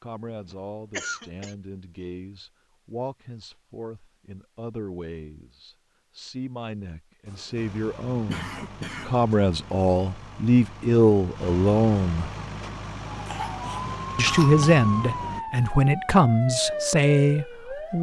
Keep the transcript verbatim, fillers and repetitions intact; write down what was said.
Comrades all that stand and gaze, walk henceforth in other ways. See my neck and save your own. Comrades all, leave ill alone. To his end, and when it comes, say,